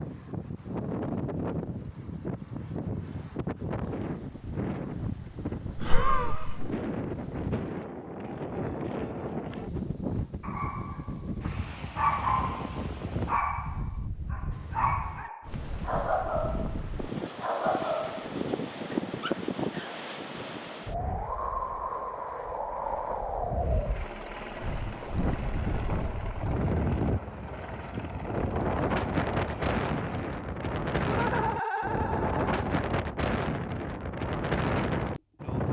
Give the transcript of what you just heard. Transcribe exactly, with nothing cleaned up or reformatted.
Don't